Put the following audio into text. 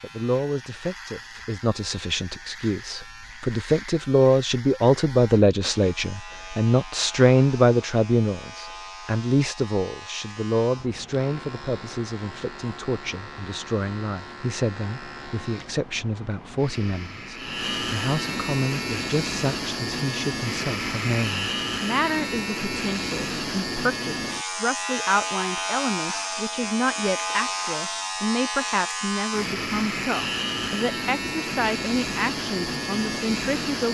that the law was defective is not a sufficient excuse, for defective laws should be altered by the legislature and not strained by the tribunals, and least of all should the law be strained for the purposes of inflicting torture and destroying life. He said that, with the exception of about 40 members, the House of Commons was just such as he should himself have named. Matter is the potential, imperfect, roughly outlined element which is not yet actual, and may perhaps never become so, that exercise any action on the centrifugal